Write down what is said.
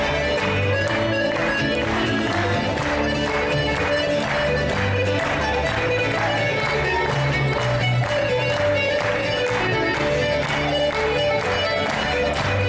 (no speech)